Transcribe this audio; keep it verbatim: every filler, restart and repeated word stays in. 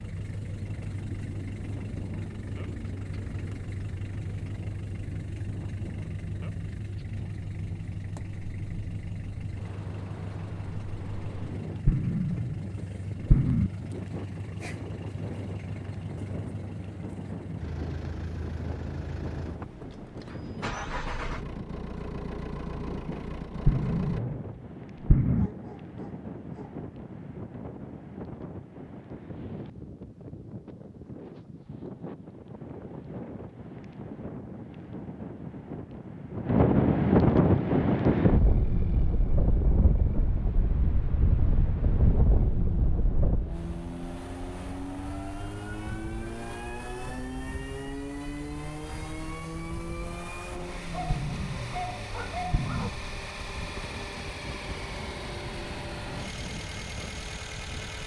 (no speech)